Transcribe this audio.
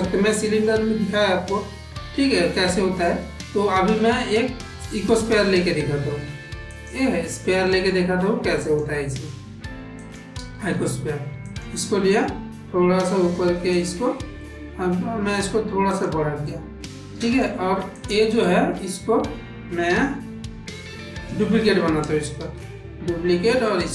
मैं सिलेंडर में दिखाया आपको, ठीक है, कैसे होता है। तो अभी मैं एक इको स्पेयर लेके दिखाता हूँ, ये स्पेयर लेके दिखाता हूँ कैसे होता है इसमें। इको स्पेयर इसको लिया, थोड़ा सा ऊपर के इसको, अब मैं इसको थोड़ा सा बढ़ा दिया, ठीक है। और ये जो है इसको मैं डुप्लीकेट बनाता हूँ, इसका डुप्लीकेट और